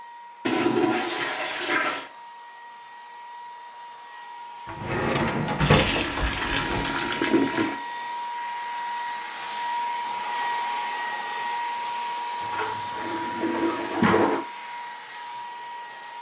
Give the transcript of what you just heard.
(no speech)